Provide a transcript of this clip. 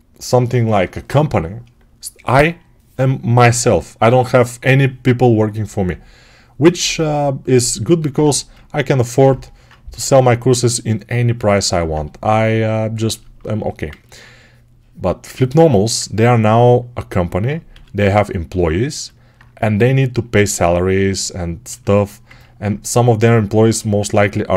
something like a company. I am myself. I don't have any people working for me, which is good because I can afford to sell my courses in any price I want. I just am okay. But Flipnormals, they are now a company. They have employees and they need to pay salaries and stuff. And some of their employees most likely are